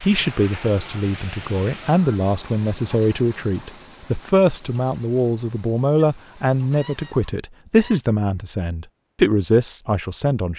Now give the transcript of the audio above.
He should be the first to lead them to glory, and the last when necessary to retreat. The first to mount the walls of the Bormola, and never to quit it. This is the man to send. If it resists, I shall send on